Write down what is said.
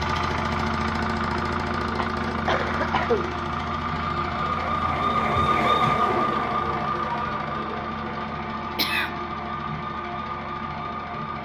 (no speech)